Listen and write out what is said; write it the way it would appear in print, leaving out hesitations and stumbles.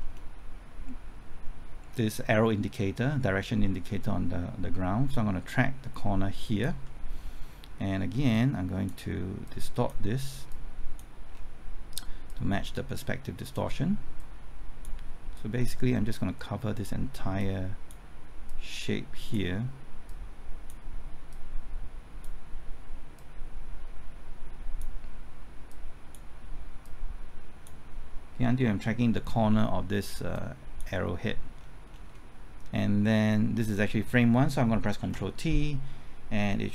this arrow indicator, direction indicator on the ground. So I'm going to track the corner here, and again I'm going to distort this to match the perspective distortion. So basically I'm just going to cover this entire shape here. Okay, until I'm tracking the corner of this arrowhead. And then this is actually frame 1, so I'm going to press Ctrl T, and it